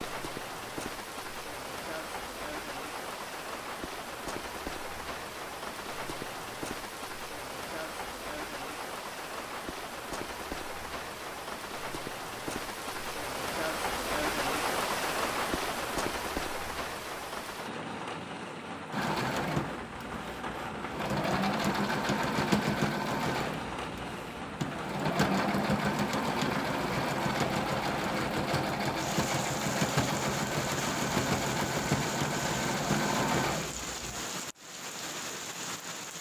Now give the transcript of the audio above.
(no speech)